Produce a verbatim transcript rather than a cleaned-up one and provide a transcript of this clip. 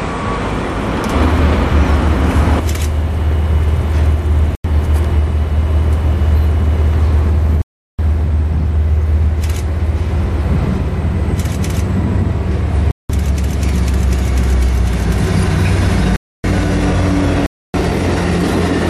(no speech)